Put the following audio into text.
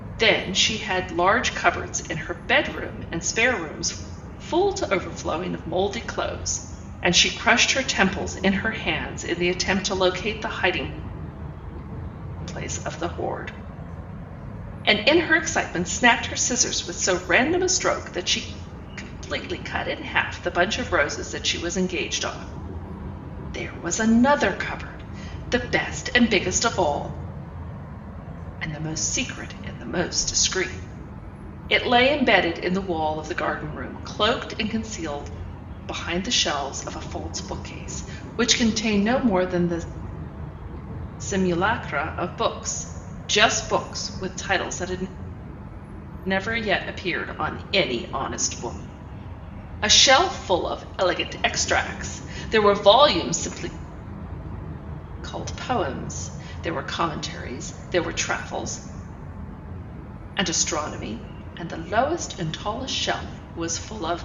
Then she had large cupboards in her bedroom and spare rooms full to overflowing of mouldy clothes, and she crushed her temples in her hands in the attempt to locate the hiding place of the hoard. And in her excitement snapped her scissors with so random a stroke that she completely cut in half the bunch of roses that she was engaged on. There was another cupboard, the best and biggest of all, and the most secret and the most discreet. It lay embedded in the wall of the garden room, cloaked and concealed behind the shelves of a false bookcase, which contained no more than the simulacra of books, just books with titles that had never yet appeared on any honest book. A shelf full of elegant extracts. There were volumes simply called poems. There were commentaries. There were travels and astronomy. And the lowest and tallest shelf was full of